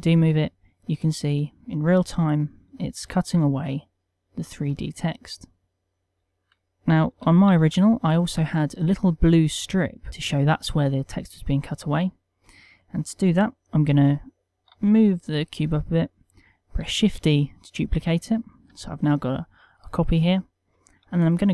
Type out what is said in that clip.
do move it, you can see in real time it's cutting away the 3D text. Now on my original I also had a little blue strip to show that's where the text was being cut away, and to do that I'm going to move the cube up a bit, press Shift D to duplicate it, so I've now got a copy here, and then I'm going to